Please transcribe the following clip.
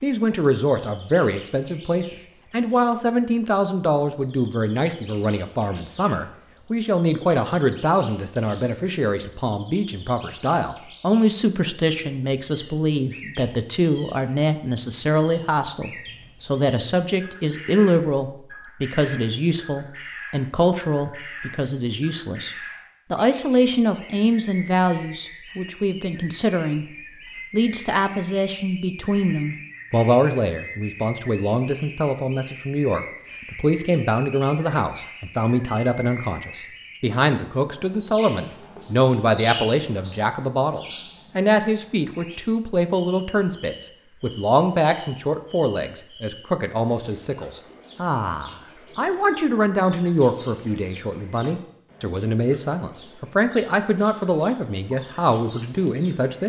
These winter resorts are very expensive places, and while $17,000 would do very nicely for running a farm in summer, we shall need quite $100,000 to send our beneficiaries to Palm Beach in proper style. Only superstition makes us believe that the two are not necessarily hostile, so that a subject is illiberal because it is useful, and cultural because it is useless. The isolation of aims and values, which we have been considering, leads to opposition between them. 12 hours later, in response to a long-distance telephone message from New York, the police came bounding around to the house and found me tied up and unconscious. Behind the cook stood the cellarman, known by the appellation of Jack of the Bottles, and at his feet were two playful little turnspits, with long backs and short forelegs, as crooked almost as sickles. "Ah, I want you to run down to New York for a few days shortly, Bunny." There was an amazed silence, for frankly I could not for the life of me guess how we were to do any such thing.